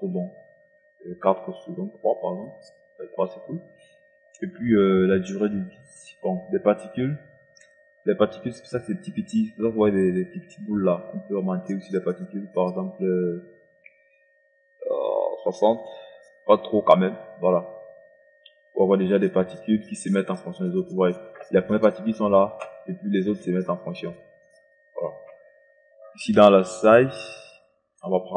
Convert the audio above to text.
bon. 4 secondes, 3 pardon. 3 c'est cool. Et puis la durée de vie, bon, des particules c'est pour ça que c'est petit. Vous voyez des petites boules là. On peut augmenter aussi les particules, par exemple 60, pas trop quand même, voilà. On voit déjà des particules qui se mettent en fonction des autres. Vous voyez, les premières particules sont là, et puis les autres se mettent en fonction. Voilà. Ici dans la size, on va prendre